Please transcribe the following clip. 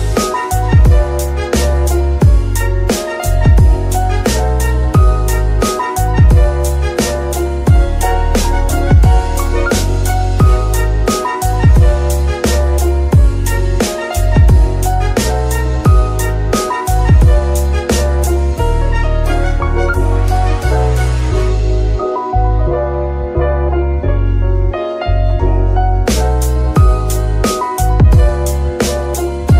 (no speech)